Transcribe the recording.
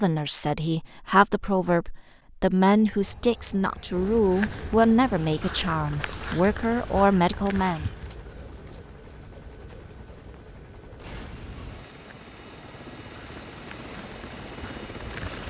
The nurse, said he, have the proverb, "The man who sticks not to rule will never make a charm, worker or medical man."